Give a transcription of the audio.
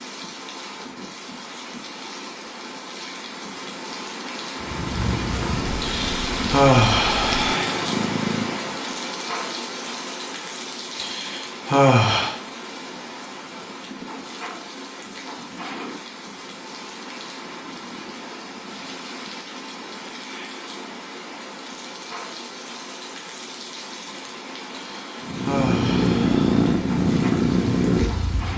(no speech)